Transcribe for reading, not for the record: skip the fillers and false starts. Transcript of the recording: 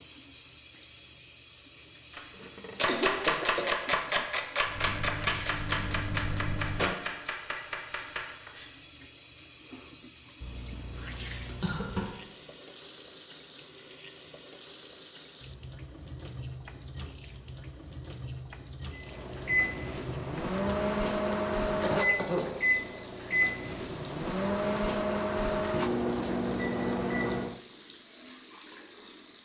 (no speech)